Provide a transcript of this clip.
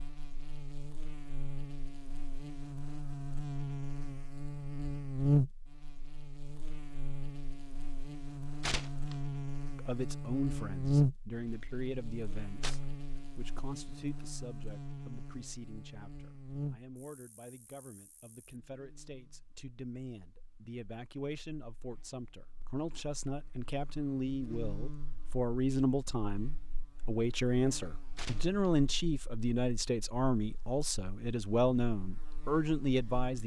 Of its own friends during the period of the events which constitute the subject of the preceding chapter. I am ordered by the government of the Confederate States to demand the evacuation of Fort Sumter. Colonel Chestnut and Captain Lee will, for a reasonable time, await your answer. The General-in-Chief of the United States Army also, it is well known, urgently advised the